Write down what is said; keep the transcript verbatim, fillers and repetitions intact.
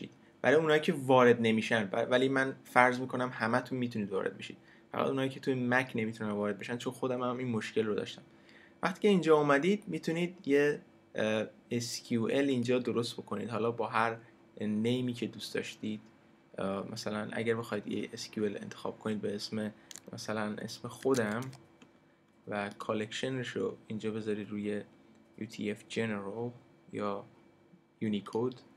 برای اونایی که وارد نمیشن، ولی من فرض میکنم همتون میتونید وارد بشید، فقط اونایی که توی مک نمیتونن وارد بشن، چون خودم هم این مشکل رو داشتم. وقتی که اینجا اومدید میتونید یه اس کیو ال اینجا درست بکنید، حالا با هر نیمی که دوست داشتید. مثلا اگر بخواید یه اس کیو ال انتخاب کنید به اسم مثلا اسم خودم و کالکشنش رو اینجا بذارید روی یو تی اف General یا یونیکود